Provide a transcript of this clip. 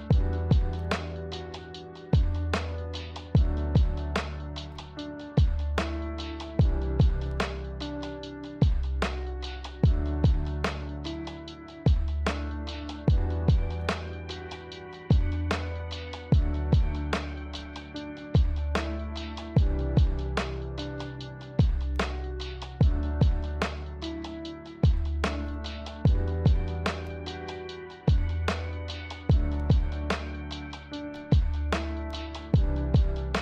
(no speech)